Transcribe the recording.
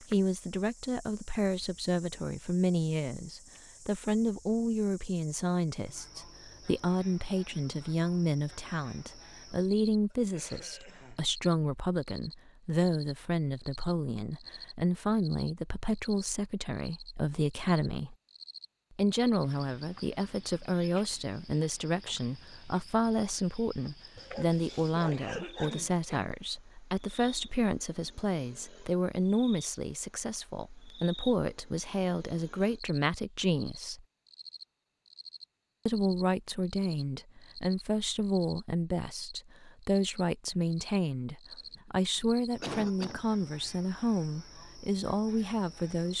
He was the director of the Paris Observatory for many years, the friend of all European scientists, the ardent patron of young men of talent, a leading physicist, a strong Republican, though the friend of Napoleon, and finally the perpetual secretary of the Academy. In general, however, the efforts of Ariosto in this direction are far less important than the Orlando or the Satires. At the first appearance of his plays, they were enormously successful, and the poet was hailed as a great dramatic genius. Equitable rights ordained, and first of all and best, those rights maintained. I swear that friendly converse at home is all we have for those